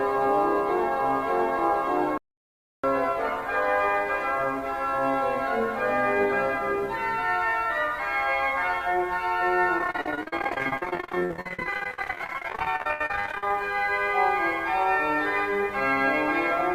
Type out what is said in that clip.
(no speech)